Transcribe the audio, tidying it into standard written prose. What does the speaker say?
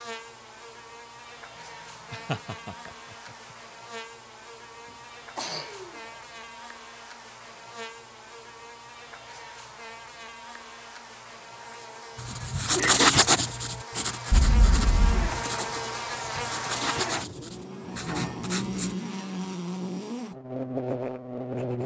(no speech)